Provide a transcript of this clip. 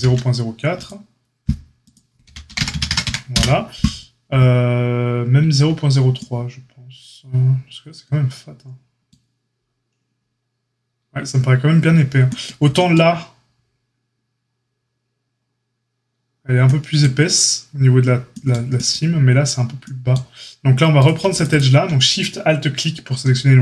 0.04. Voilà. Même 0.03, je pense. Parce que c'est quand même fat. Hein. Ouais, ça me paraît quand même bien épais. Hein. Autant là, elle est un peu plus épaisse au niveau de la cime, mais là, c'est un peu plus bas. Donc là, on va reprendre cet edge-là. Donc Shift, Alt, Click pour sélectionner